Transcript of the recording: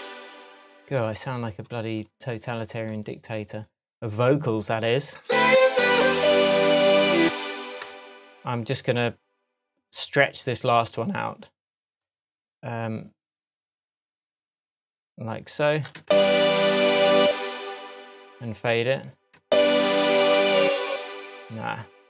God, I sound like a bloody totalitarian dictator. Of vocals, that is. I'm just going to stretch this last one out. Like so. And fade it. Nah,